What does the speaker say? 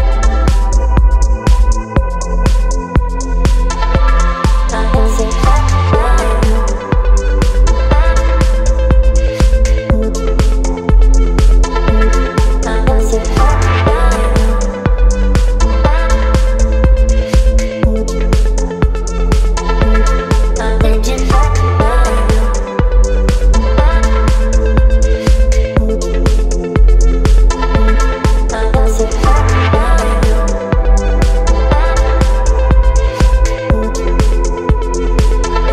(no speech)